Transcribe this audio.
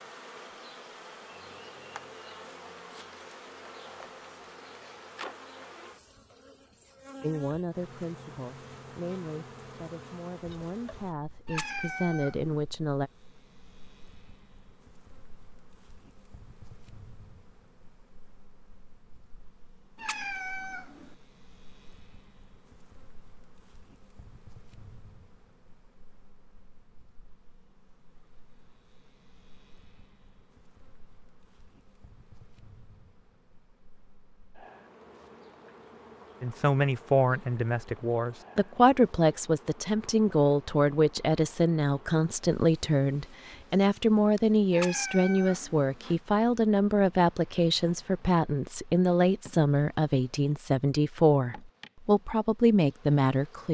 In one other principle, namely, that if more than one path is presented in which an electron in so many foreign and domestic wars. The quadruplex was the tempting goal toward which Edison now constantly turned, and after more than a year's strenuous work, he filed a number of applications for patents in the late summer of 1874. We'll probably make the matter clear.